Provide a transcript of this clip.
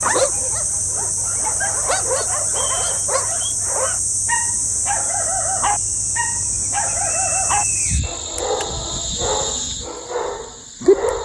(no speech)